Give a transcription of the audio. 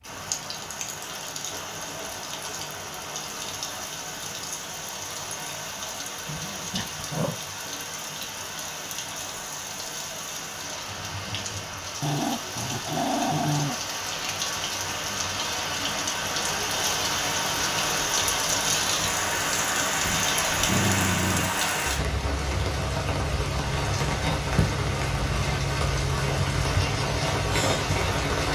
(no speech)